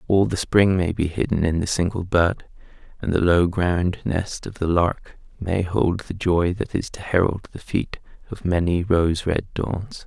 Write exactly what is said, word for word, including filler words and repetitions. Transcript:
All the spring may be hidden in the single bud, and the low ground nest of the lark may hold the joy that is to herald the feet of many rose-red dawns.